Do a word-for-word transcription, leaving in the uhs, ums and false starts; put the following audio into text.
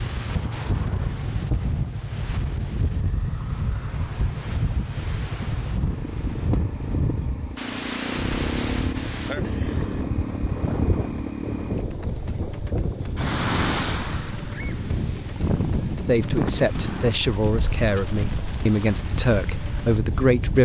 Dave to accept their chivalrous care of me, him against the Turk over the great river